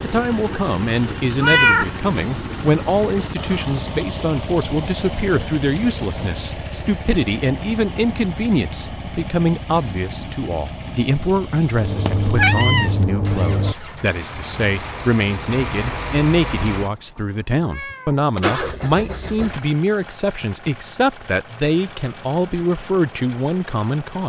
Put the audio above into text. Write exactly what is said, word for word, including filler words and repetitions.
The time will come, and is inevitably coming, when all institutions based on force will disappear through their uselessness, stupidity, and even inconvenience becoming obvious to all. The Emperor undresses and puts on his new clothes. That is to say, remains naked, and naked he walks through the town. Phenomena might seem to be mere exceptions, except that they can all be referred to one common cause.